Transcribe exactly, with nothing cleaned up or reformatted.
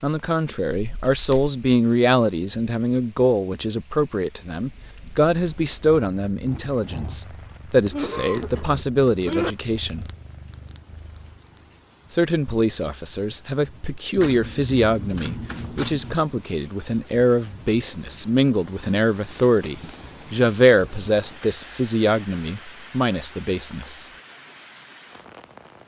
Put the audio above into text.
On the contrary, our souls being realities and having a goal which is appropriate to them, God has bestowed on them intelligence, that is to say, the possibility of education. Certain police officers have a peculiar physiognomy, which is complicated with an air of baseness mingled with an air of authority. Javert possessed this physiognomy minus the baseness.